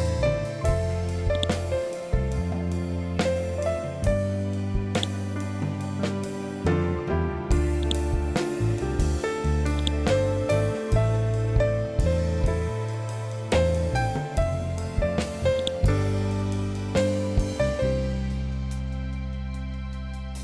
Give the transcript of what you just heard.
(no speech)